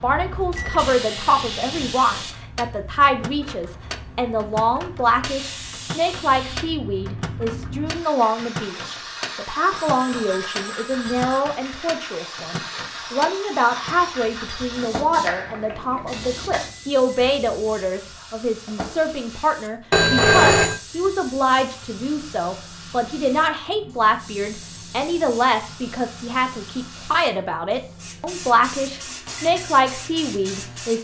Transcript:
Barnacles cover the top of every rock that the tide reaches, and the long, blackish, snake-like seaweed is strewn along the beach. The path along the ocean is a narrow and tortuous one, running about halfway between the water and the top of the cliff. He obeyed the orders of his usurping partner because he was obliged to do so, but he did not hate Blackbeard any the less because he had to keep quiet about it. Blackish, snake-like seaweed is